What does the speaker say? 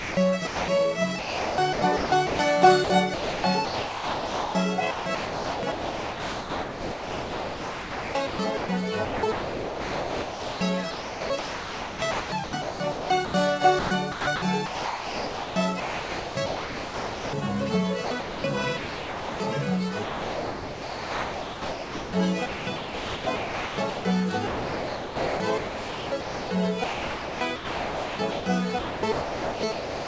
(no speech)